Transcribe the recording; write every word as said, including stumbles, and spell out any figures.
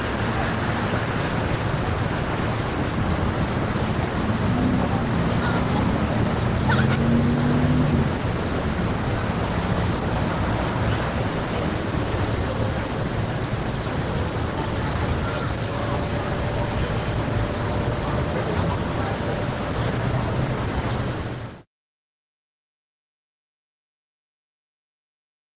(no speech)